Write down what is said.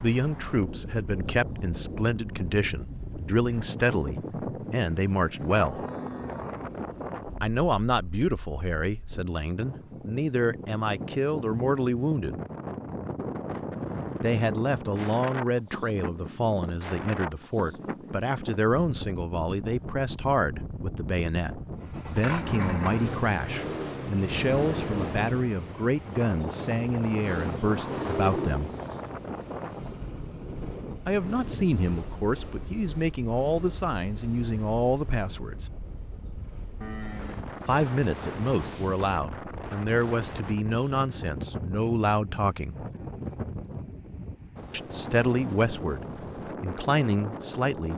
The young troops had been kept in splendid condition, drilling steadily, and they marched well. "I know I'm not beautiful, Harry," said Langdon. "Neither am I killed or mortally wounded." They had left a long red trail of the fallen as they entered the fort, but after their own single volley they pressed hard with the bayonet. Then came a mighty crash, and the shells from a battery of great guns sang in the air and burst about them. "I have not seen him, of course, but he is making all the signs and using all the passwords." 5 minutes at most were allowed, and there was to be no nonsense, no loud talking. Steadily westward, inclining slightly